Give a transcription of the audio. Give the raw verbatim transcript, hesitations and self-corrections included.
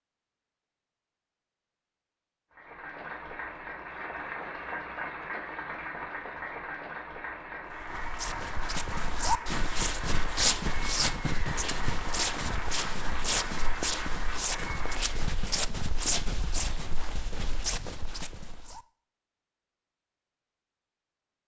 (no speech)